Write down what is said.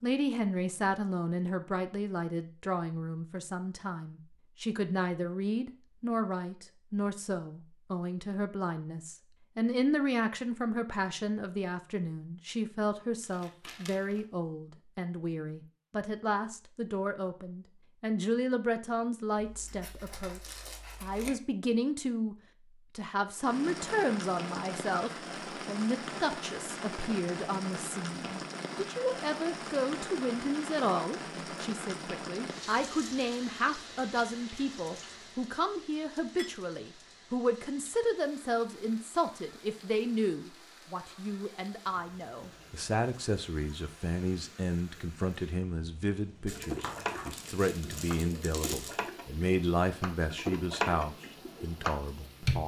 Lady Henry sat alone in her brightly lighted drawing-room for some time. She could neither read, nor write, nor sew, owing to her blindness, and in the reaction from her passion of the afternoon she felt herself very old and weary. But at last the door opened, and Julie Le Breton's light step approached. I was beginning to have some returns on myself when the Duchess appeared on the scene. Did you ever go to Winton's at all? She said quickly. I could name 6 people who come here habitually, who would consider themselves insulted if they knew what you and I know. The sad accessories of Fanny's end confronted him as vivid pictures which threatened to be indelible. It made life in Bathsheba's house intolerable.